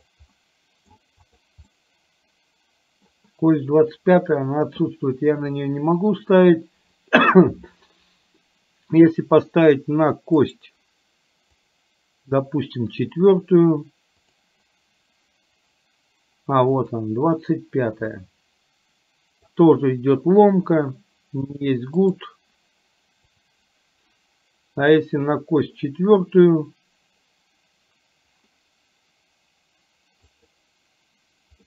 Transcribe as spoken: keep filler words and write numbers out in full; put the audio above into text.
Кость двадцать пятая, она отсутствует. Я на нее не могу ставить. Если поставить на кость, допустим, четвертую. А вот он, двадцать пятая. Тоже идет ломка. Есть гуд. А если на кость четвертую,